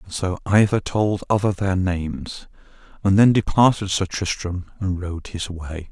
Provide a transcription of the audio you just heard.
So either told other their names, and then departed Sir Tristram and rode his way.